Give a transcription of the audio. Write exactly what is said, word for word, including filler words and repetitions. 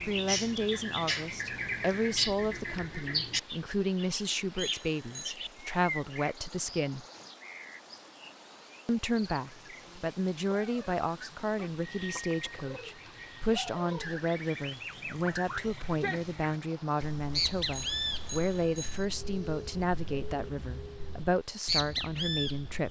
For eleven days in August, every soul of the company, including Missus Schubert's babies, traveled wet to the skin. Some turned back, but the majority by ox cart and rickety stagecoach pushed on to the Red River and went up to a point near the boundary of modern Manitoba, where lay the first steamboat to navigate that river, about to start on her maiden trip.